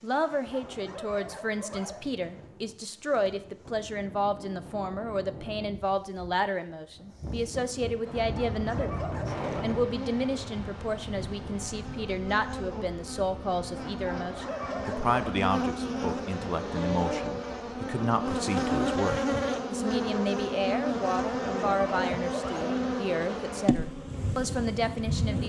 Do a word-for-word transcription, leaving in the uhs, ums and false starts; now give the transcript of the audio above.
Love or hatred towards, for instance, Peter, is destroyed if the pleasure involved in the former or the pain involved in the latter emotion be associated with the idea of another cause, and will be diminished in proportion as we conceive Peter not to have been the sole cause of either emotion. Deprived of the objects of both intellect and emotion, he could not proceed to his work. This medium may be air, water, a bar of iron or steel, the earth, et cetera. As from the definition of these